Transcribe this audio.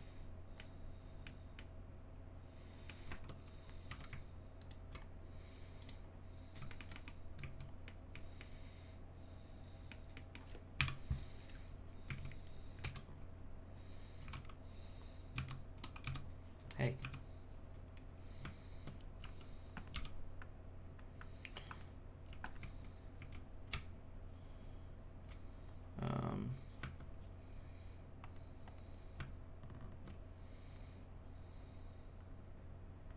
Hey.